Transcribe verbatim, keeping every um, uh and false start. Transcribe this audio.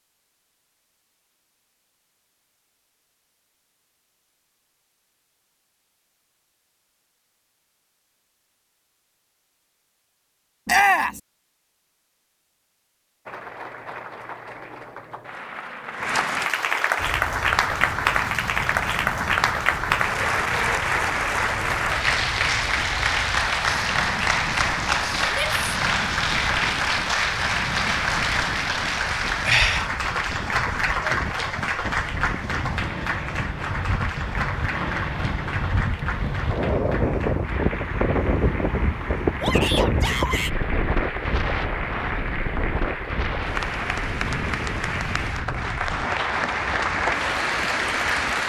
Ass!